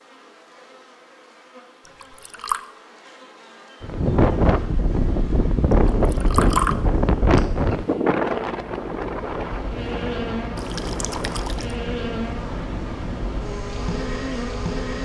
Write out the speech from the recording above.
(no speech)